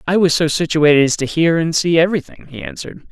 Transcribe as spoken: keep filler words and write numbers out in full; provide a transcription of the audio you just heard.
"I was so situated as to hear and see everything," he answered.